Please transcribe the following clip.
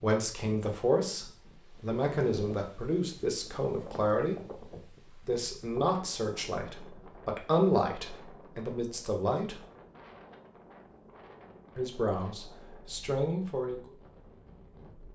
Whence came the force? The mechanism that produced this cone of clarity, this not searchlight, but unlight in the midst of light? His brows, straining for equal